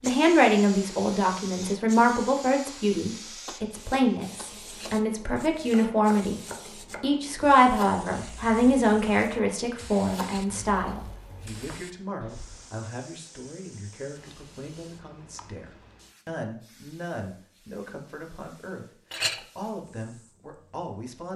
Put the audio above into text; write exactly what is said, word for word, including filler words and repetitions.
The handwriting of these old documents is remarkable for its beauty, its plainness, and its perfect uniformity, each scribe, however, having his own characteristic form and style. If you live here tomorrow, I'll have your story and your character proclaimed on the common stair. None, none, no comfort upon earth. All of them were always fond